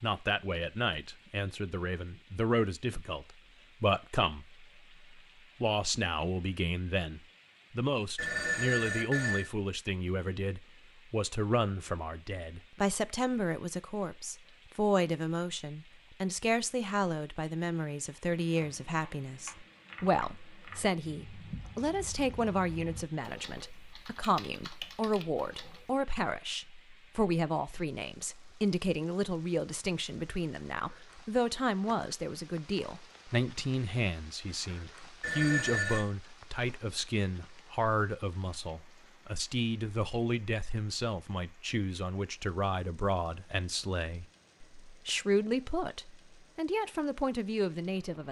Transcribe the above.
"Not that way at night," answered the raven. "The road is difficult. But come. Loss now will be gain then. The most, nearly the only foolish thing you ever did, was to run from our dead." By September it was a corpse, void of emotion, and scarcely hallowed by the memories of 30 years of happiness. "Well," said he, "let us take one of our units of management, a commune, or a ward, or a parish, for we have all 3 names, indicating the little real distinction between them now, though time was there was a good deal. 19 hands, he seemed, huge of bone, tight of skin, hard of muscle. A steed the holy Death himself might choose on which to ride abroad and slay." "Shrewdly put. And yet from the point of view of the native of